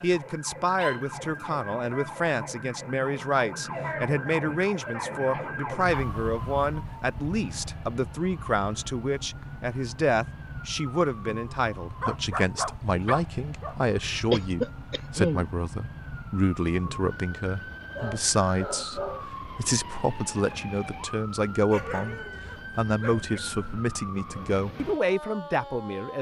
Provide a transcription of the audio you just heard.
He had conspired with Tyrconnell and with France against Mary's rights, and had made arrangements for depriving her of one, at least, of the 3 crowns to which, at his death, she would have been entitled. Much against my liking, I assure you, said my brother, rudely interrupting her. And besides, it is proper to let you know the terms I go upon, and their motives for permitting me to go. Keep away from Dapplemere